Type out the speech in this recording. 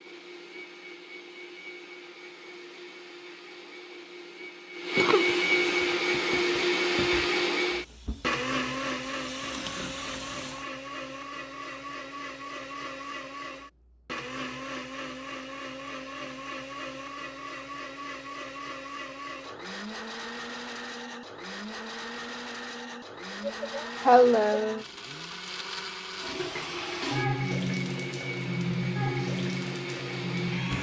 Hello.